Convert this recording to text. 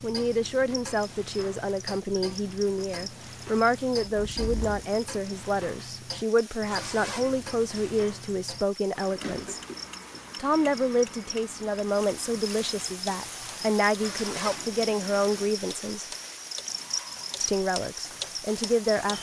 When he had assured himself that she was unaccompanied, he drew near, remarking that though she would not answer his letters, she would perhaps not wholly close her ears to his spoken eloquence. Tom never lived to taste another moment so delicious as that, and Maggie couldn't help forgetting her own grievances, relics, and to give their